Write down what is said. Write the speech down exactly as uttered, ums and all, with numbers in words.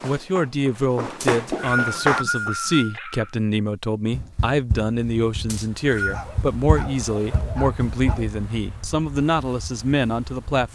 What your D'Urville did on the surface of the sea, Captain Nemo told me, I've done in the ocean's interior, but more easily, more completely than he. Some of the Nautilus's men onto the platform